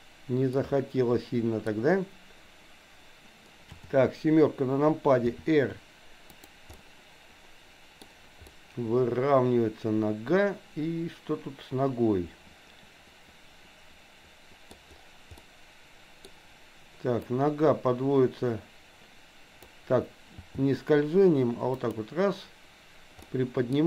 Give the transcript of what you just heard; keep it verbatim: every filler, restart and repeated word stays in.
Не захотела сильно тогда. Так, семерка на нампаде. R. Выравнивается нога. И что тут с ногой? Так, нога подводится так, не скольжением, а вот так вот раз, приподнимаем.